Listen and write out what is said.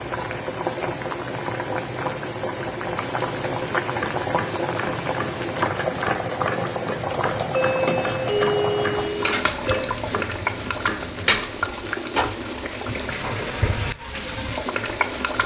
(no speech)